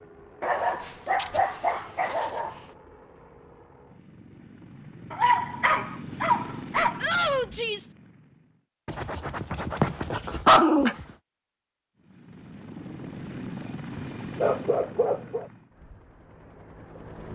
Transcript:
Oh, jeez!